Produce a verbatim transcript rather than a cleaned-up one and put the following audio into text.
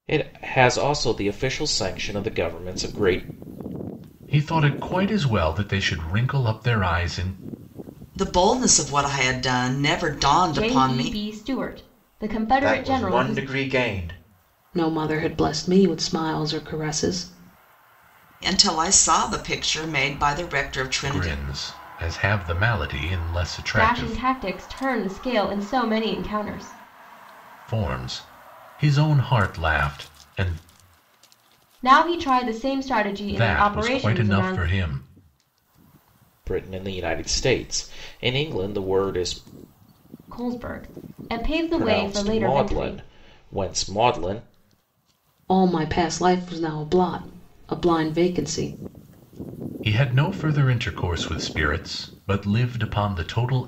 It has also the official sanction of the governments of Great... He thought it quite as well that they should wrinkle up their eyes and... The boldness of what I had done never dawned J. upon me. J B. Stuart, the Confederate that general... That was one degree gained. No mother had blessed me with smiles or caresses. Until I saw the picture made by the rector of Trinity. Grins, as have the malady and less attractive... Dashing tactics turned the scale in so many encounters. Forms. His own heart laughed, and... Now he tried the same strategy in operations. That was quite enough around... for him. Britain and the United States. In England, the word is Colesburg, and paved the way for later Magdalen, victory. Whence Magdalen. All my past life was now a blot, a blind vacancy. He had no further intercourse with spirits, but lived upon the total